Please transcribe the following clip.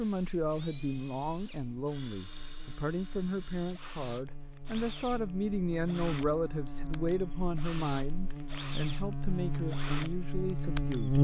Montreal had been long and lonely. The parting from her parents hard, and the thought of meeting the unknown relatives had weighed upon her mind and helped to make her unusually subdued.